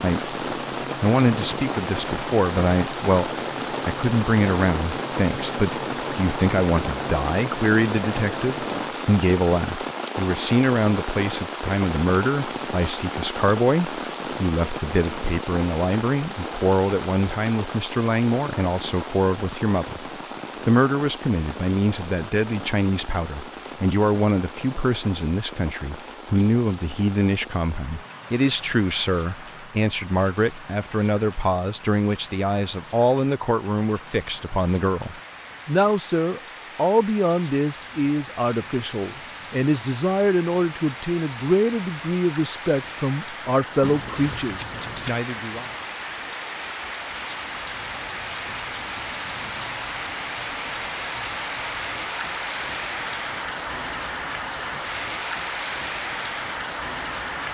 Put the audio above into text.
I wanted to speak of this before, but I couldn't bring it around. Thanks. But do you think I want to die? Queried the detective, and gave a laugh. You were seen around the place at the time of the murder by Cephas Carboy. You left the bit of paper in the library. You quarreled at one time with Mr. Langmore, and also quarreled with your mother. The murder was committed by means of that deadly Chinese powder, and you are one of the few persons in this country who knew of the heathenish compound. It is true, sir, answered Margaret, after another pause, during which the eyes of all in the courtroom were fixed upon the girl. Now, sir, all beyond this is artificial, and is desired in order to obtain a greater degree of respect from our fellow creatures. Neither do I.